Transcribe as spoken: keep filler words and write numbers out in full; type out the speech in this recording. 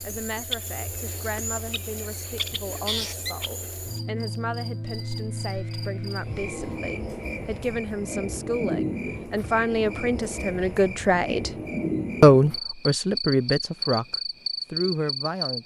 As a matter of fact, his grandmother had been a respectable, honest soul, and his mother had pinched and saved to bring him up decently, had given him some schooling, and finally apprenticed him in a good trade. Stone or slippery bits of rock threw her violently